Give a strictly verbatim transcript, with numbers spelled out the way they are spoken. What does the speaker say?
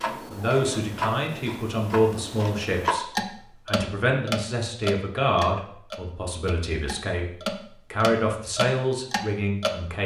and those who declined he put on board the small ships, and to prevent the necessity of a guard, or the possibility of escape, carried off the sails, rigging and cables.